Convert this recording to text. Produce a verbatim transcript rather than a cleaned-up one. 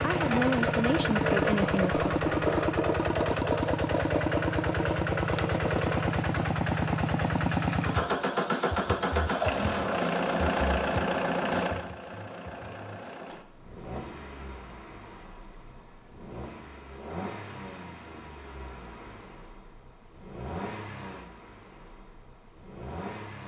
I have no inclination to do anything with books myself.